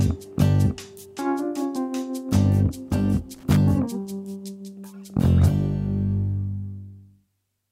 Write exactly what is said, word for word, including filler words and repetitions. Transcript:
(no speech)